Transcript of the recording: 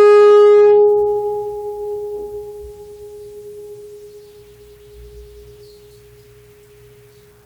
(no speech)